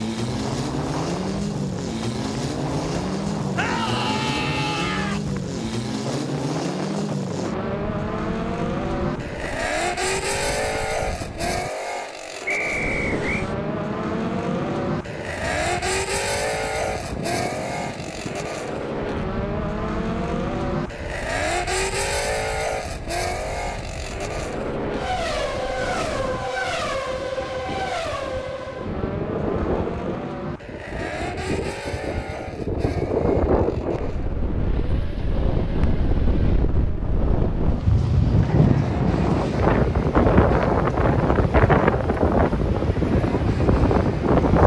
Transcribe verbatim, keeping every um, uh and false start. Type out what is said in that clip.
(no speech)